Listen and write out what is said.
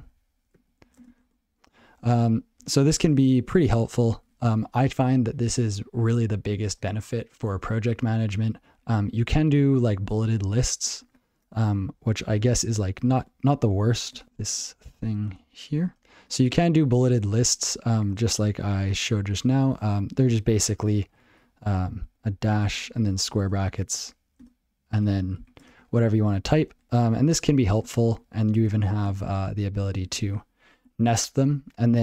So this can be pretty helpful. I find that this is really the biggest benefit for project management. You can do like bulleted lists, which I guess is like not the worst, this thing here. So you can do bulleted lists, just like I showed just now. They're just basically a dash and then square brackets and then whatever you want to type. And this can be helpful, and you even have the ability to nest them and then